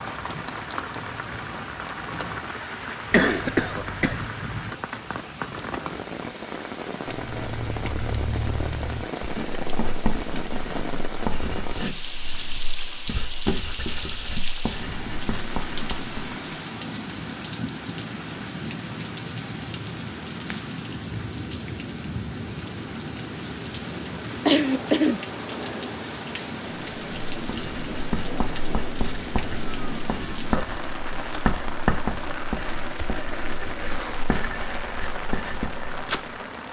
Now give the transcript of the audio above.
(no speech)